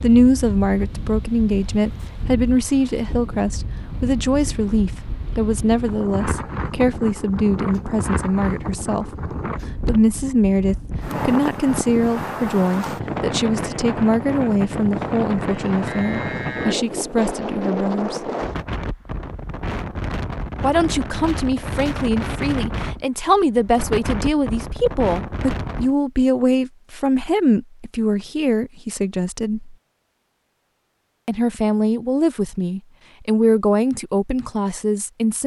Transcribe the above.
The news of Margaret's broken engagement had been received at Hillcrest with a joyous relief that was nevertheless carefully subdued in the presence of Margaret herself. But Mrs. Meredith could not conceal her joy that she was to take Margaret away from the whole unfortunate affair, as she expressed it to her brothers. "Why don't you come to me frankly and freely, and tell me the best way to deal with these people?" "But you will be away from him if you are here," he suggested. "And her family will live with me, and we are going to open classes in